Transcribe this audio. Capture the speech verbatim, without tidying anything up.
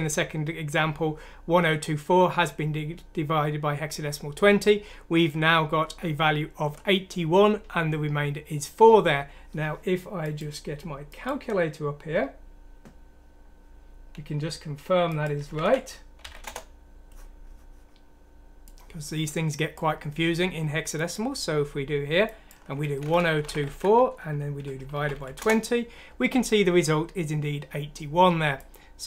In the second example, one thousand twenty-four has been di divided by hexadecimal twenty. We've now got a value of eighty-one and the remainder is four there. Now if I just get my calculator up here, we can just confirm that is right, because these things get quite confusing in hexadecimal. So if we do here and we do one thousand twenty-four and then we do divided by twenty, we can see the result is indeed eighty-one there.